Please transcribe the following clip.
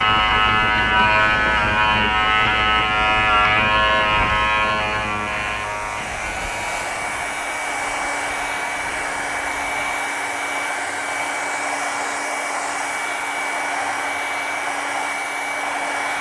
(no speech)